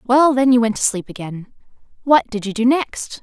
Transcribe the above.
Well, then you went to sleep again. What did you do next?